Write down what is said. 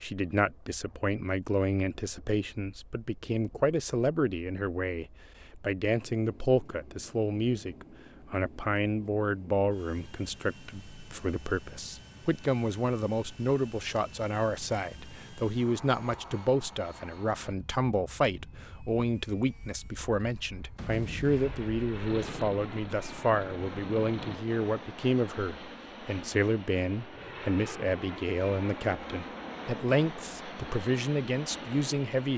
She did not disappoint my glowing anticipations, but became quite a celebrity in her way by dancing the polka to slow music on a pine-board ballroom constructed for the purpose. Whitcomb was one of the most notable shots on our side, though he was not much to boast of in a rough-and-tumble fight, owing to the weakness before mentioned. I am sure that the reader who has followed me thus far will be willing to hear what became of her, and Sailor Ben, and Miss Abigail, and the captain. At length, the provision against using heavy